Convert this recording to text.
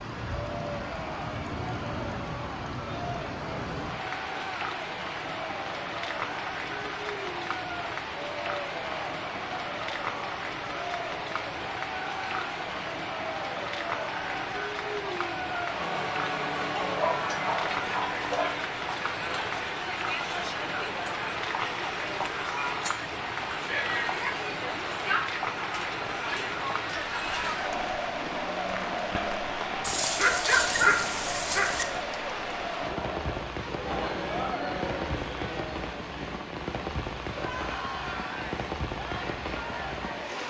(no speech)